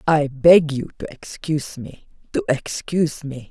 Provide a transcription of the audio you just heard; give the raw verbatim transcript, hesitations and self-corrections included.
I beg you to excuse me, to excuse me.